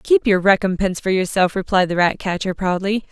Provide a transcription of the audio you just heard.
Keep your recompense for yourself, replied the Ratcatcher proudly.